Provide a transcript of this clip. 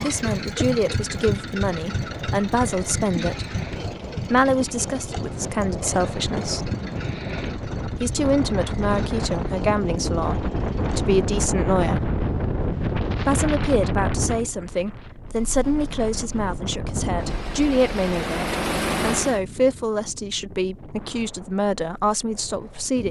This meant that Juliet was to give the money, and Basil to spend it. Mallow was disgusted with his candid selfishness. He's too intimate with Mariquita and her gambling salon to be a decent lawyer. Basil appeared about to say something, then suddenly closed his mouth and shook his head. Juliet may know that, and so, fearful lest he should be accused of the murder, asked me to stop the proceedings.